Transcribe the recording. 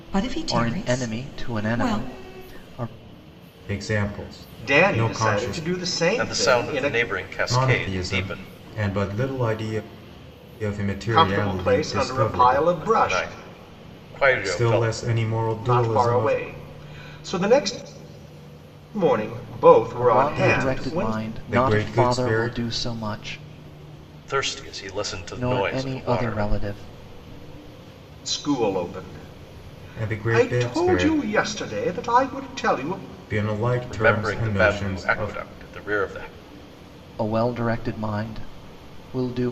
But if he tarries, or an enemy to an enemy. Well, or examples. Daniel decided to do the same thing. And the sound of the neighboring cascade deepened. And but little idea of immateriality. Comfortable place under a pile of brush. Still less any moral dualism. Not far away. So the next morning, both were on hand. Mind, not a father will do so much. Thirsty as he listened to the noise of the water. Other relative. School opened. And the great I told you yesterday that I would tell you. In alike remembering terms and the bamboo aqueduct at the rear of that. A well-directed mind will do